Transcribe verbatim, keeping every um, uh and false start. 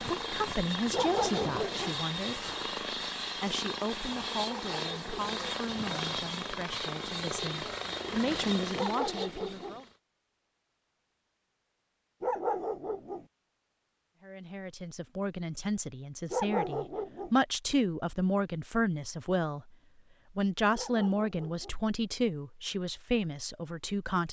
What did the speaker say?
What company has Josie got, she wondered, as she opened the hall door and paused for a moment on the threshold to listen. The matron doesn't want to repeat her girlhood. Her inheritance of Morgan intensity and sincerity, much, too, of the Morgan firmness of will. When Jocelyn Morgan was twenty-two, she was famous over two continents.